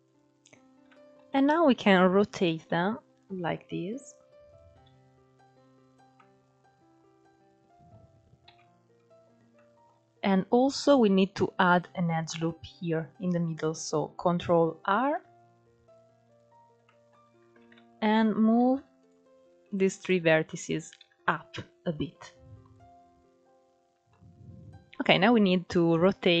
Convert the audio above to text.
And now we can rotate them like this. And also we need to add an edge loop here in the middle, so Ctrl R and move these 3 vertices up a bit. Okay, now we need to rotate